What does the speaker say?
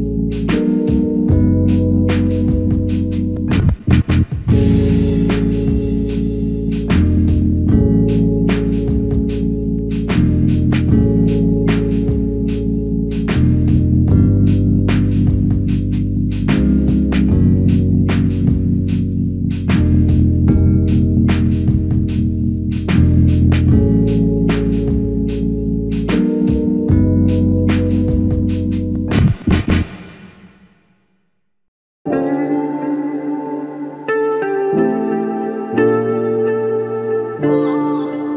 (no speech)